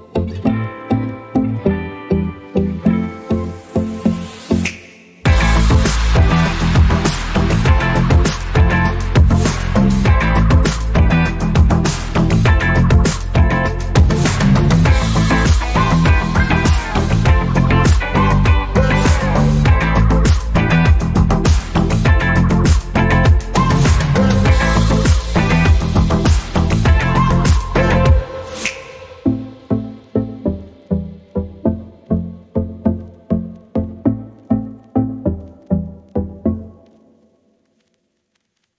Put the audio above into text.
(no speech)